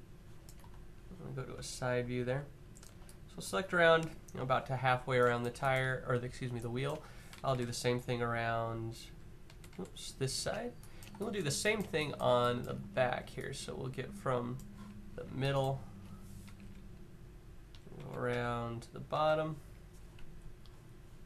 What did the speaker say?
I'm going to go to a side view there. So select around, about to halfway around the tire, or the wheel. I'll do the same thing around, this side. And we'll do the same thing on the back here. So we'll get from the middle around to the bottom.